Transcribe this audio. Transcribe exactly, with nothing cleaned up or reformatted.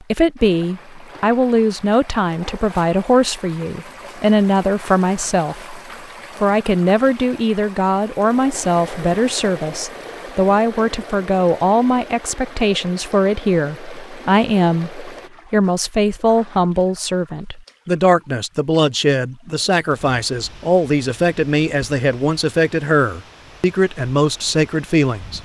If it be, I will lose no time to provide a horse for you, and another for myself. For I can never do either God or myself better service, though I were to forego all my expectations for it here. I am your most faithful, humble servant. The darkness, the bloodshed, the sacrifices, all these affected me as they had once affected her, secret and most sacred feelings.